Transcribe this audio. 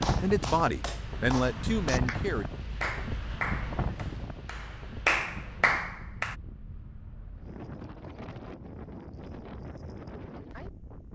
and its body, then let two men carry